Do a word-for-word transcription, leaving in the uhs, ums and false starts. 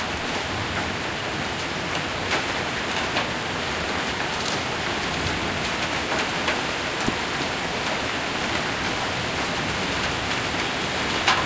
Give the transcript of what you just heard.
(no speech)